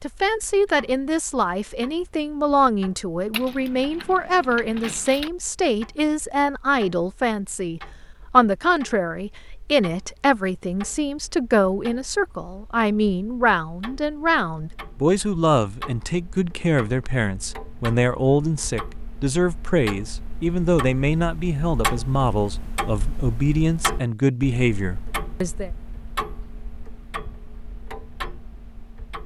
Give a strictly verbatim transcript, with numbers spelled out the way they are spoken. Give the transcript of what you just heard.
To fancy that in this life anything belonging to it will remain forever in the same state is an idle fancy. On the contrary, in it everything seems to go in a circle, I mean round and round. Boys who love and take good care of their parents when they are old and sick deserve praise, even though they may not be held up as models of obedience and good behavior. Is there